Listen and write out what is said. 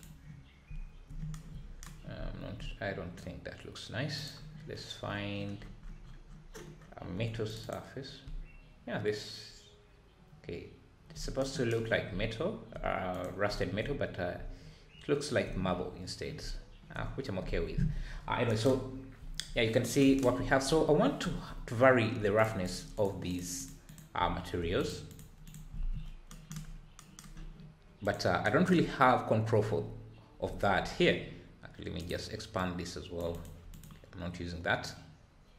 I don't think that looks nice. Let's find a metal surface. Yeah, this, okay, it's supposed to look like metal, rusted metal, but it looks like marble instead, which I'm okay with. Anyway, so yeah, you can see what we have. So I want to vary the roughness of these materials, but I don't really have control of that here. Actually, let me just expand this as well. I'm not using that.